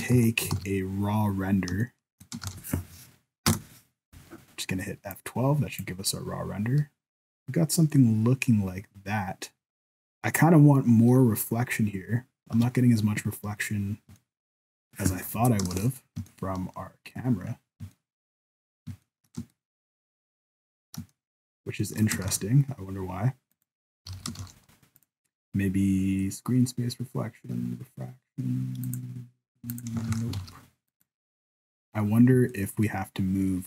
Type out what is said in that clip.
take a raw render. Just going to hit F12. That should give us our raw render. We've got something looking like that. I kind of want more reflection here. I'm not getting as much reflection as I thought I would have from our camera, which is interesting. I wonder why. Maybe screen space reflection, refraction. Nope. I wonder if we have to move